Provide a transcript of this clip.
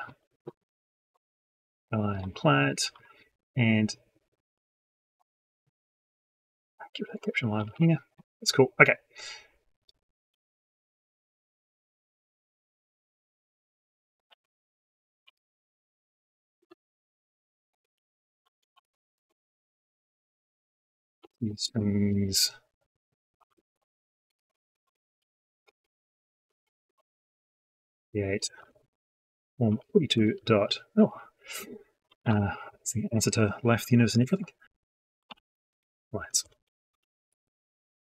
iron plate, and keep that caption live here. That's cool. Okay. These things. Create form 42 dot. Oh, that's the answer to life, the universe, and everything. Right.